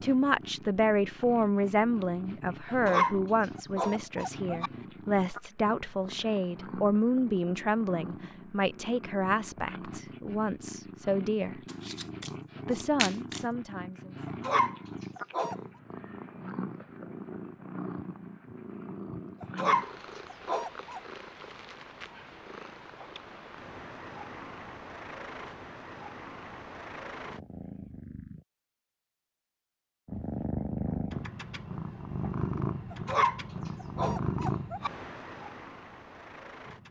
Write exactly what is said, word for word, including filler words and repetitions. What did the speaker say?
too much the buried form resembling of her who once was mistress here, lest doubtful shade or moonbeam trembling might take her aspect, once so dear. The sun sometimes